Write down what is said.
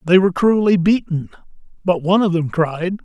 They were cruelly beaten, but one of them cried,